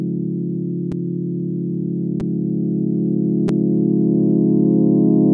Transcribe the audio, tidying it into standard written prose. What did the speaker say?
(no speech)